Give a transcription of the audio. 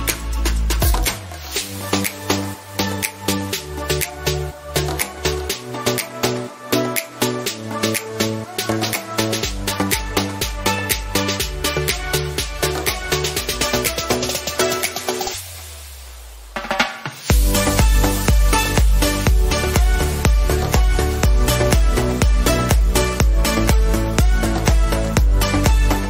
(no speech)